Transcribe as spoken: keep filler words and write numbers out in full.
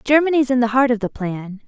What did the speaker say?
Germany's in the heart of the plan.